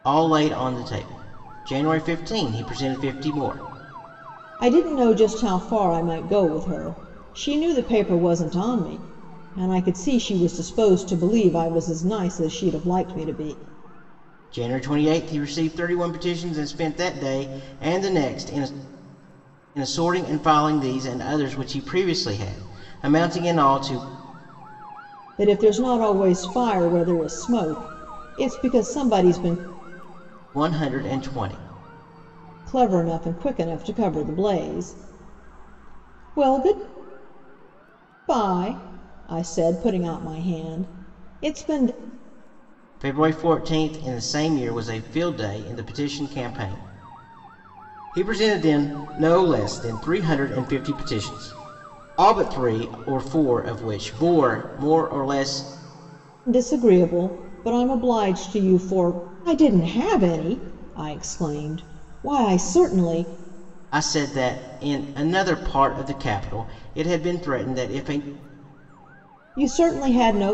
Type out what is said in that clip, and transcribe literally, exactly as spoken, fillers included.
all laid on the table. January fifteenth, he presented fifty more. I didn't know just how far I might go with her. She knew the paper wasn't on me, and I could see she was disposed to believe I was as nice as she'd have liked me to be. January twenty-eighth, he received thirty-one petitions and spent that day and the next in, a, in assorting and filing these and others which he previously had, amounting in all to that if there's not always fire where there is smoke, it's because somebody's been one hundred twenty. Clever enough and quick enough to cover the blaze. Well, good-bye, I said, putting out my hand. It's been... February fourteenth in the same year was a field day in the petition campaign. He presented then no less than three hundred fifty petitions, all but three or four of which bore more or less disagreeable, but I'm obliged to you for... I didn't have any, I exclaimed. Why, I certainly... I said that in another part of the capital it had been threatened that if a... You certainly had no